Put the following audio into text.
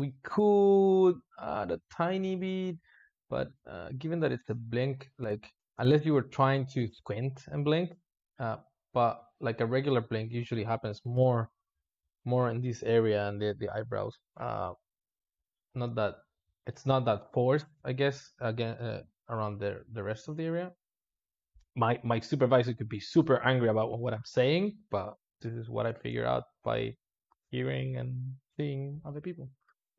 We could add a tiny bit, but given that it's a blink, like unless you were trying to squint and blink, but like a regular blink usually happens more in this area and the eyebrows. It's not that forced, I guess, again around the rest of the area. My supervisor could be super angry about what I'm saying, but this is what I figure out by hearing and seeing other people.